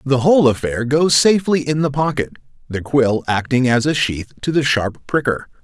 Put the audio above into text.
The whole affair goes safely in the pocket, the quill acting as a sheath to the sharp pricker.